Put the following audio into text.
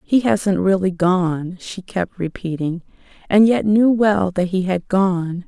"He hasn't really gone," she kept repeating, and yet knew well that he had gone.